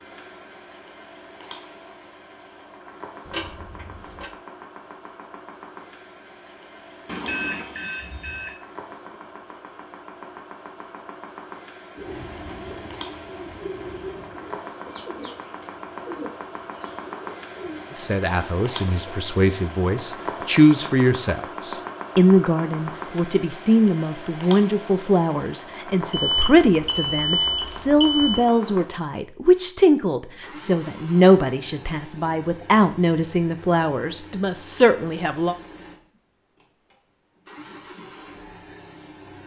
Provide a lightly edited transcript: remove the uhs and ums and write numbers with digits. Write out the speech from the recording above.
said Athos in his persuasive voice. "Choose for yourselves." In the garden were to be seen the most wonderful flowers, and to the prettiest of them silver bells were tied, which tinkled, so that nobody should pass by without noticing the flowers. "It must certainly have